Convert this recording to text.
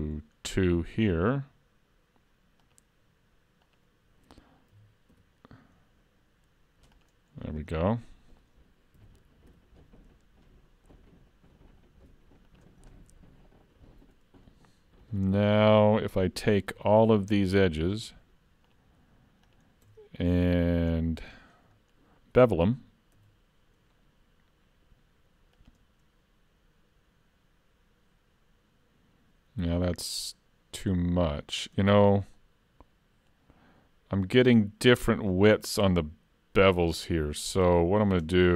2 here. There we go. Now, if I take all of these edges and bevel them, now that's too much. You know, I'm getting different widths on the bevels here. So what I'm going to do